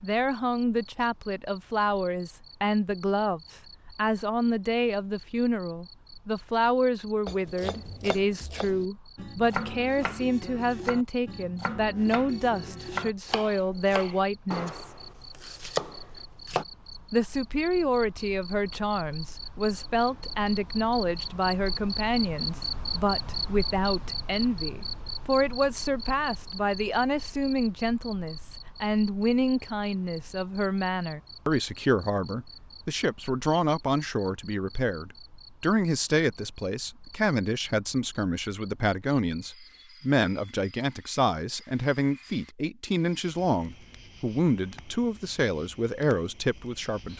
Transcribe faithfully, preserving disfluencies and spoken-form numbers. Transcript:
There hung the chaplet of flowers and the gloves, as on the day of the funeral. The flowers were withered, it is true, but care seemed to have been taken that no dust should soil their whiteness. The superiority of her charms was felt and acknowledged by her companions, but without envy, for it was surpassed by the unassuming gentleness and winning kindness of her manner. Very secure harbor, the ships were drawn up on shore to be repaired. During his stay at this place, Cavendish had some skirmishes with the Patagonians, men of gigantic size and having feet eighteen inches long, who wounded two of the sailors with arrows tipped with sharpened